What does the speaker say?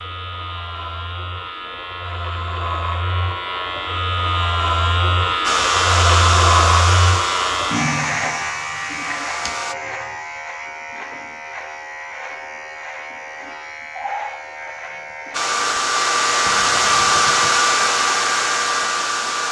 (no speech)